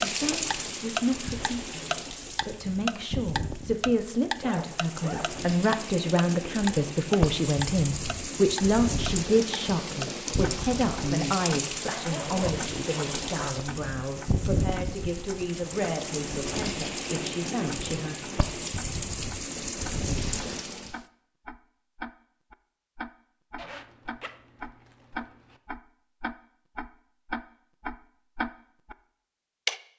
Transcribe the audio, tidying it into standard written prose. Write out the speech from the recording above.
The sight was not pretty, but to make sure, Sophia slipped out of her cloak and wrapped it around the canvas before she went in, which last she did sharply, with head up and eyes flashing ominously beneath scowling brows, prepared to give Therese a rare taste of temper if she found she had.